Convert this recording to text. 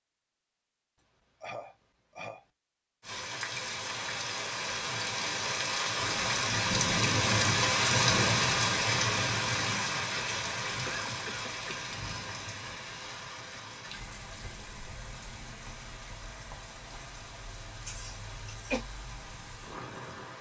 (no speech)